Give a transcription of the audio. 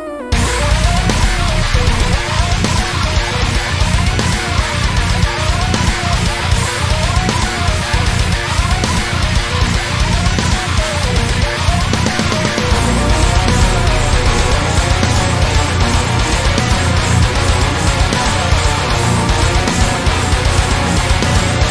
(no speech)